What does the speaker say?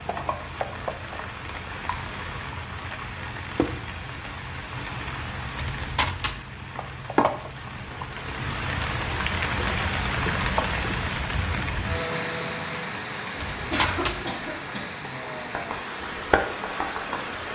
(no speech)